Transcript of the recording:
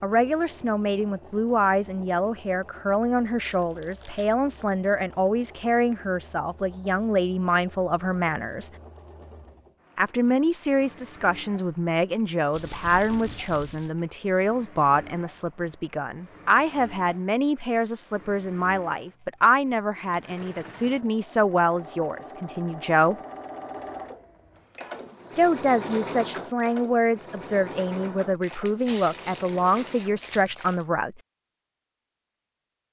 A regular snow maiden with blue eyes and yellow hair curling on her shoulders, pale and slender and always carrying herself like a young lady mindful of her manners. After many serious discussions with Meg and Joe, the pattern was chosen, the materials bought, and the slippers begun. I have had many pairs of slippers in my life, but I never had any that suited me so well as yours, continued Joe. Joe does use such slang words, observed Amy with a reproving look at the long figure stretched on the rug.